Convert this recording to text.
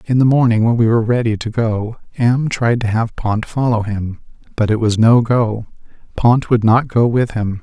In the morning, when we were ready to go, Am tried to have Pont follow him, but it was no go. Pont would not go with him.